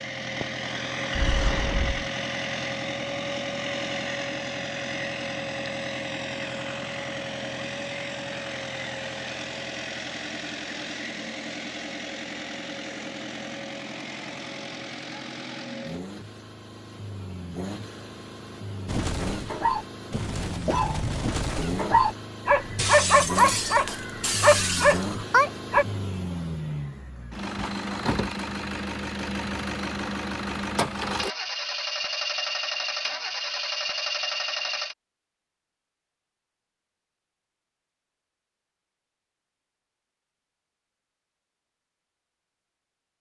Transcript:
(no speech)